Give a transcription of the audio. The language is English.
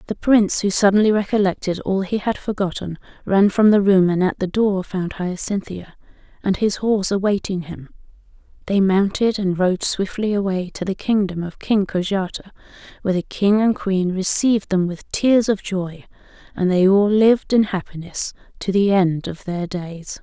The prince, who suddenly recollected all he had forgotten, ran from the room and at the door found Hyacinthia, and his horse awaiting him. They mounted and rode swiftly away to the kingdom of King Kojata, where the king and queen received them with tears of joy, and they all lived in happiness to the end of their days.